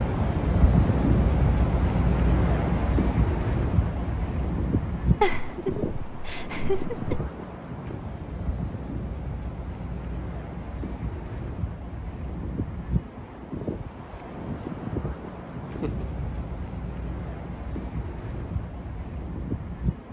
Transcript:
(no speech)